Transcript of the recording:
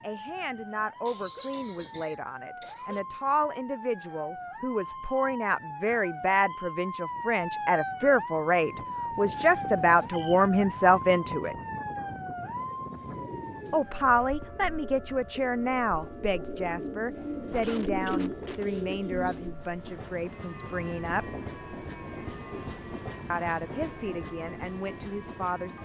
A hand not over clean was laid on it, and a tall individual, who was pouring out very bad provincial French at a fearful rate, was just about to worm himself into it. "Oh, Polly, let me get you a chair now," begged Jasper, setting down the remainder of his bunch of grapes and springing up. He got out of his seat again and went to his father's